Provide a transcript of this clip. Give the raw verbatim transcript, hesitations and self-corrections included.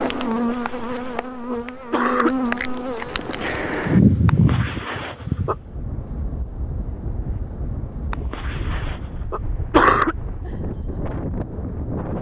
(no speech)